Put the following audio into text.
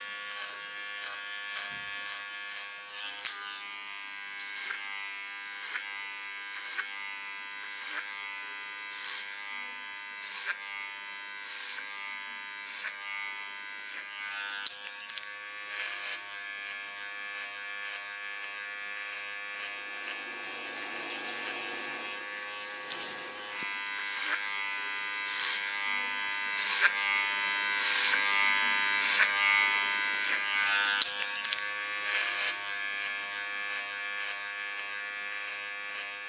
(no speech)